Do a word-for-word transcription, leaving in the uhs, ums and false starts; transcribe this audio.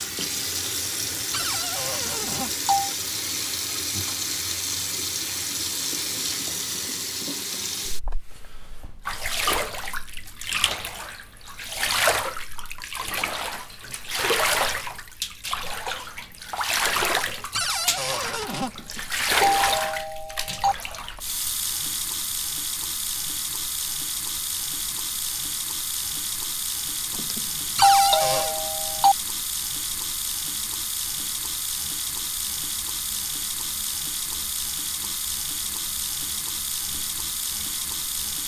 (no speech)